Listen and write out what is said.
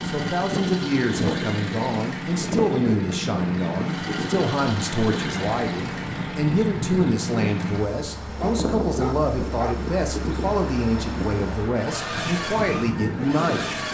So thousands of years have come and gone, and still the moon is shining on, still Hyman's torch is lighted, and hitherto in this land of the West, most couples in love have thought it best to follow the ancient way of the rest and quietly get united.